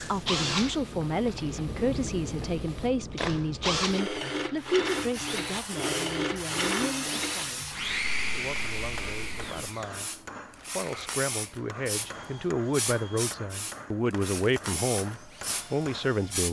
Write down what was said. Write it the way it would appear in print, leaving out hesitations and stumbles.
After the usual formalities and courtesies had taken place between these gentlemen, Lafitte addressed the governor of Louisiana nearly as follows. Walking along the road for about a mile, Quarles scrambled through a hedge into a wood by the roadside. The wood was away from home, only servants being